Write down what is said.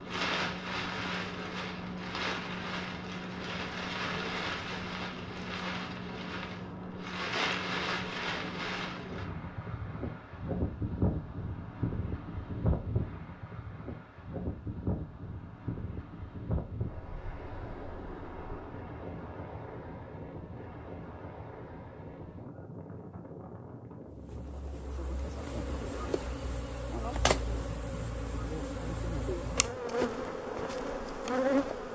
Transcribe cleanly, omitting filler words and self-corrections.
(no speech)